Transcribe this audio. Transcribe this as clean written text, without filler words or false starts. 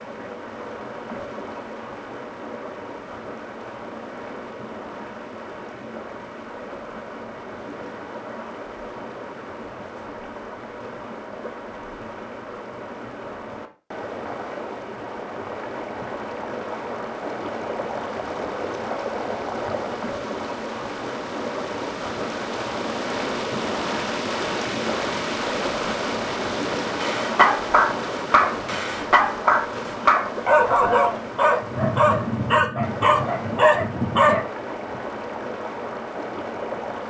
(no speech)